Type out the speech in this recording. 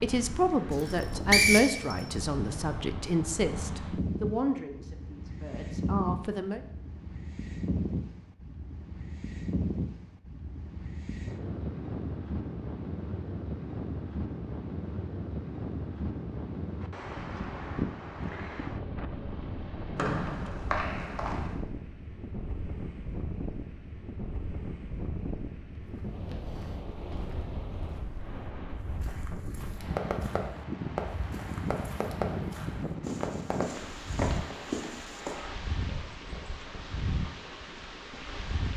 It is probable that, as most writers on the subject insist, the wanderings of these birds are, for the most